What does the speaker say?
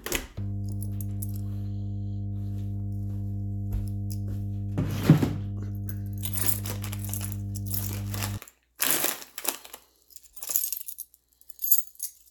(no speech)